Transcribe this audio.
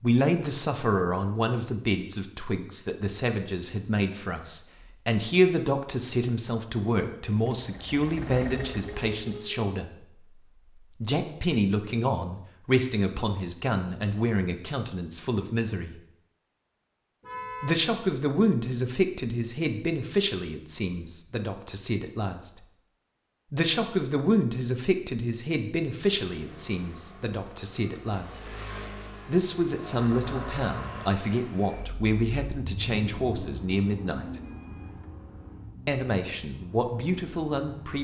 We laid the sufferer on one of the beds of twigs that the savages had made for us, and here the doctor set himself to work to more securely bandage his patient's shoulder. Jack Penny looking on, resting upon his gun, and wearing a countenance full of misery. "The shock of the wound has affected his head beneficially, it seems," the doctor said at last. "The shock of the wound has affected his head beneficially, it seems," the doctor said at last. This was at some little town, I forget what, where we happened to change horses near midnight. Animation, what beautiful